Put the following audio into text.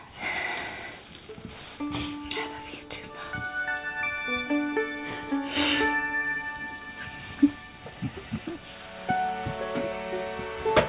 (no speech)